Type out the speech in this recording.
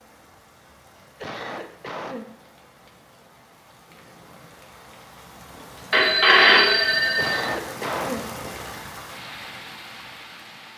(no speech)